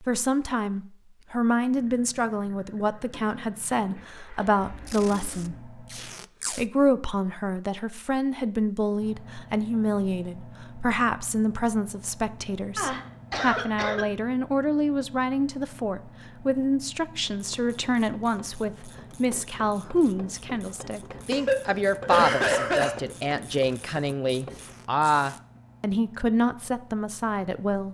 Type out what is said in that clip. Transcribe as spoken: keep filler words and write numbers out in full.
For some time, her mind had been struggling with what the Count had said about the lesson. It grew upon her that her friend had been bullied and humiliated, perhaps in the presence of spectators. Half an hour later, an orderly was riding to the fort with instructions to return at once with Miss Calhoun's candlestick. Think of your father, suggested Aunt Jane cunningly. Ah. And he could not set them aside at will.